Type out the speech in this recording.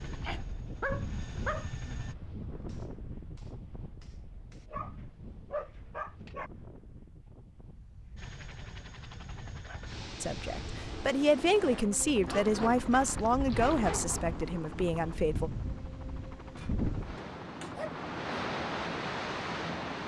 Subject. But he had vaguely conceived that his wife must long ago have suspected him of being unfaithful.